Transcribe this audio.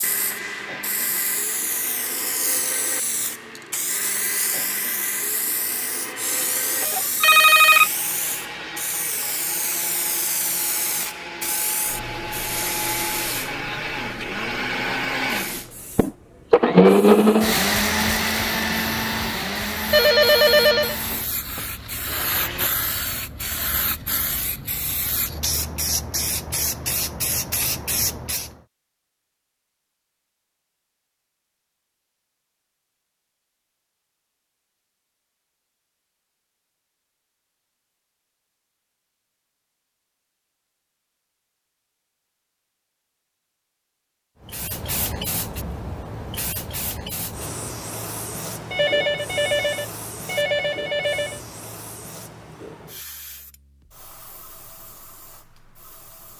(no speech)